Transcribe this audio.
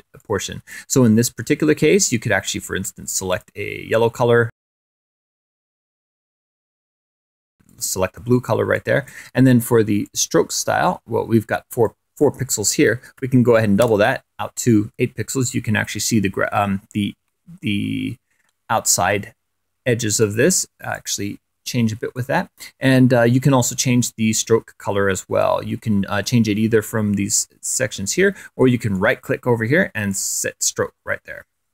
portion. So in this particular case, you could actually, for instance, select a yellow color, select a blue color right there. And then for the stroke style, well, we've got 4 pixels here. We can go ahead and double that out to 8 pixels. You can actually see the outside edges of this actually change a bit with that. And you can also change the stroke color as well. You can change it either from these sections here, or you can right click over here and set stroke right there.